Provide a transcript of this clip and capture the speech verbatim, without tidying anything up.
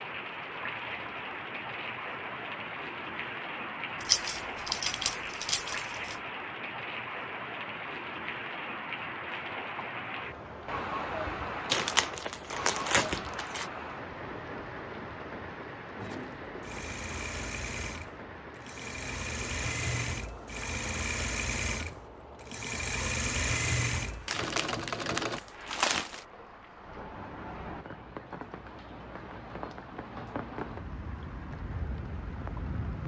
(no speech)